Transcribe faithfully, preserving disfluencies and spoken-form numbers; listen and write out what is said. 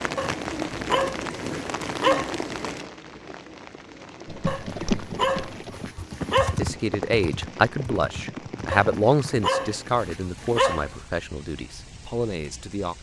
Sophisticated age, I could blush, a habit long since discarded in the course of my professional duties. Polonaise to the octave.